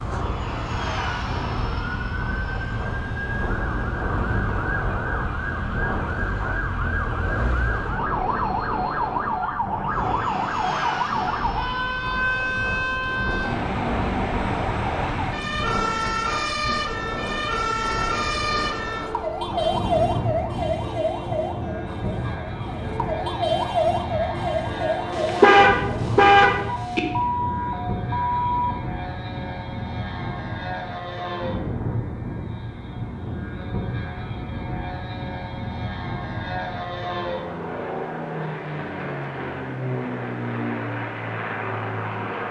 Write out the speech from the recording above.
(no speech)